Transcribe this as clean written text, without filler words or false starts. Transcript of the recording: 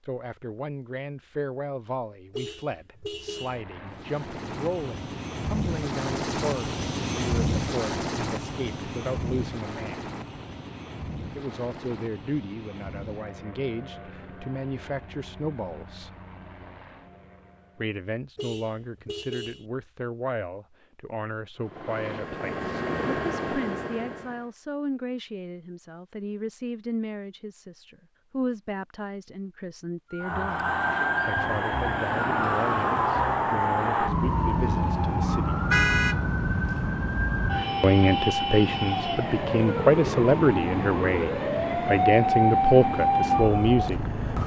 So after one grand farewell volley, we fled, sliding, jumping, rolling, tumbling down the corridors to the rear of the fort and escaped without losing a man. It was also their duty, when not otherwise engaged, to manufacture snowballs. Great events no longer considered it worth their while to honor so quiet a place. With this prince the exile so ingratiated himself that he received in marriage his sister, who was baptized and christened Theodora. My father had died in New Orleans during one of his weekly visits to the city. Growing anticipations, but became quite a celebrity in her way by dancing the polka to slow music